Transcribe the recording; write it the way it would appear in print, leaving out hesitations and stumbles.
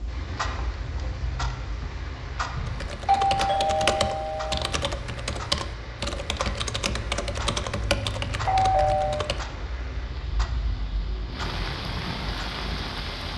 (no speech)